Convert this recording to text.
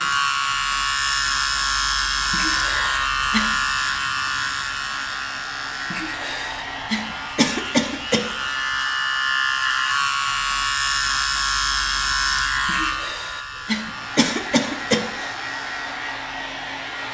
(no speech)